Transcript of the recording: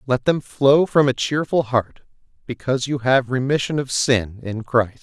Let them flow from a cheerful heart, because you have remission of sin in Christ.